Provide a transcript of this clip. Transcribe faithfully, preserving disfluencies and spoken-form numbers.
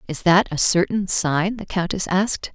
Is that a certain sign? The Countess asked.